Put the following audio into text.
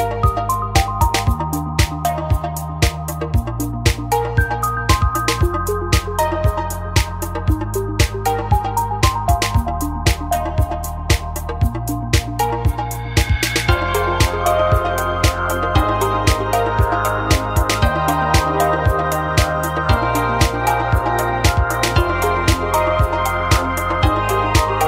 (no speech)